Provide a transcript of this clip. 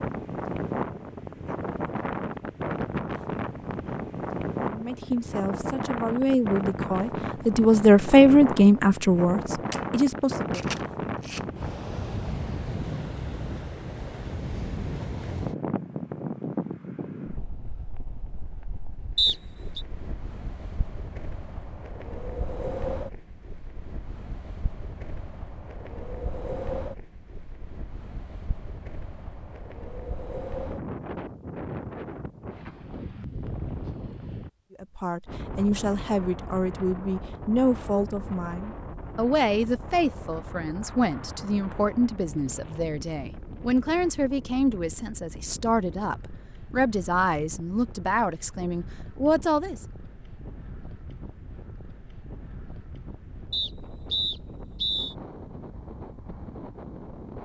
He made himself such a valuable decoy that it was their favorite game afterwards. It is possible. Apart, and you shall have it, or it will be no fault of mine. Away the faithful friends went to the important business of their day. When Clarence Hervey came to his senses, he started up, rubbed his eyes, and looked about, exclaiming, "What's all this?"